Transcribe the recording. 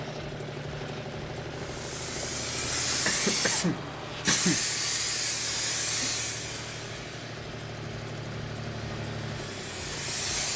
(no speech)